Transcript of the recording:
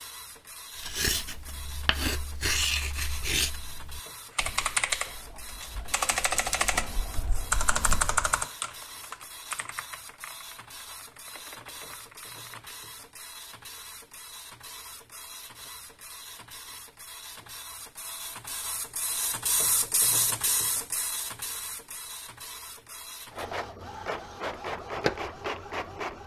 (no speech)